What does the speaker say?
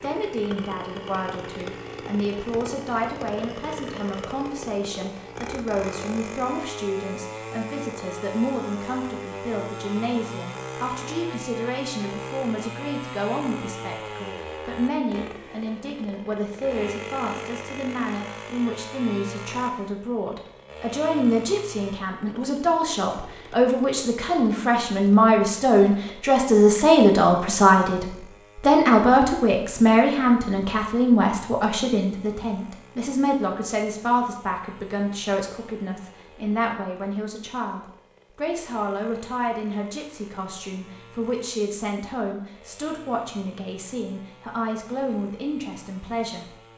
Then the Dean had added a word or two, and the applause had died away in a pleasant hum of conversation that arose from the throng of students and visitors that more than comfortably filled the gymnasium. After due consideration the performers agreed to go on with the spectacle, but many and indignant were the theories advanced as to the manner in which the news had travelled abroad. Adjoining the gipsy encampment was a doll shop, over which the cunning freshman, Myra Stone, dressed as a sailor doll, presided. Then Alberta Wicks, Mary Hampton and Kathleen West were ushered into the tent. Mrs. Medlock had said his father's back had begun to show its crookedness in that way when he was a child. Grace Harlowe, attired in her gipsy costume, for which she had sent home, stood watching the gay scene, her eyes glowing with interest and pleasure.